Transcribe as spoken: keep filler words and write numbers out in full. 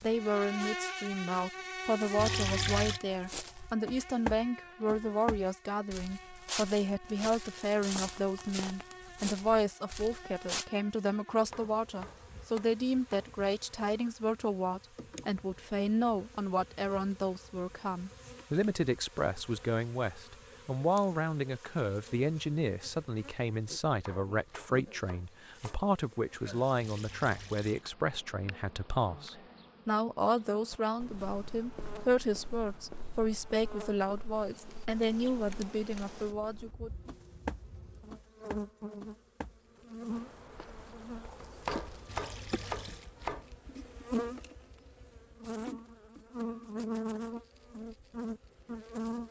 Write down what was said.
They were in midstream now, for the water was wide there. On the eastern bank were the warriors gathering, for they had beheld the faring of those men, and the voice of Wolf-Cattle came to them across the water, so they deemed that great tidings were toward, and would fain know on what errand those were come. The limited express was going west, and while rounding a curve the engineer suddenly came in sight of a wrecked freight train, a part of which was lying on the track where the express train had to pass. Now all those round about him heard his words, for he spake with a loud voice, and they knew what the bidding of the war duke would be.